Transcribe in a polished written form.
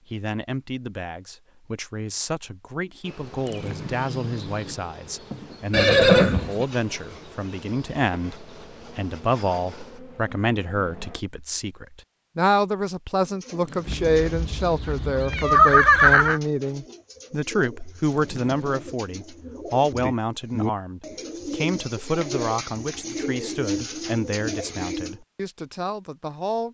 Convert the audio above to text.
He then emptied the bags, which raised such a great heap of gold as dazzled his wife's eyes, and then told the whole adventure from beginning to end, and above all recommended her to keep it secret. Now there was a pleasant look of shade and shelter there for the great family meeting. The troop, who were to the number of 40, all well mounted and armed, came to the foot of the rock on which the tree stood, and there dismounted. He used to tell that the whole